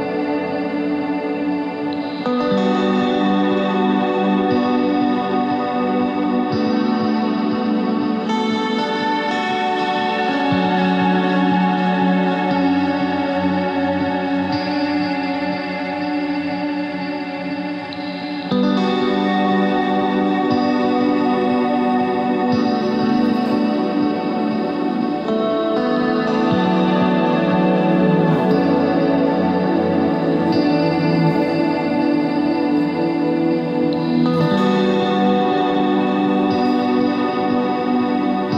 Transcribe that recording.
(no speech)